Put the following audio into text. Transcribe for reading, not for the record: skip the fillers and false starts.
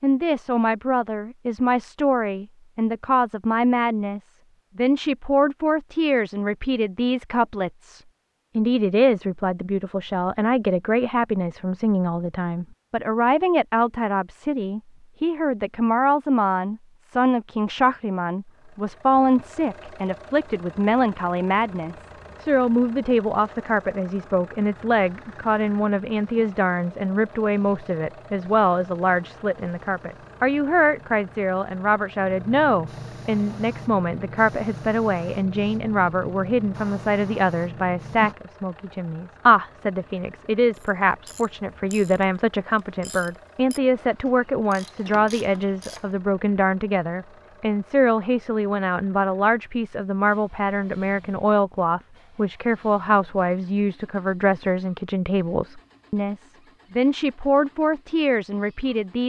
And this, O my brother, is my story, and the cause of my madness." Then she poured forth tears and repeated these couplets. "Indeed it is," replied the beautiful shell, "and I get a great happiness from singing all the time." But arriving at Al-Tayrab city, he heard that Kamar al-Zaman, son of King Shahriman, was fallen sick and afflicted with melancholy madness. Cyril moved the table off the carpet as he spoke, and its leg caught in one of Anthea's darns and ripped away most of it, as well as a large slit in the carpet. "Are you hurt?" cried Cyril, and Robert shouted, "No!" And next moment the carpet had sped away, and Jane and Robert were hidden from the sight of the others by a stack of smoky chimneys. "Ah," said the Phoenix, "it is, perhaps, fortunate for you that I am such a competent bird." Anthea set to work at once to draw the edges of the broken darn together, and Cyril hastily went out and bought a large piece of the marble-patterned American oilcloth, which careful housewives use to cover dressers and kitchen tables. Then she poured forth tears and repeated these